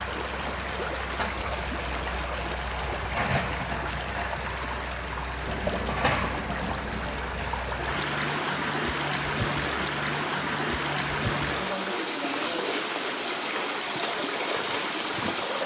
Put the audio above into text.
(no speech)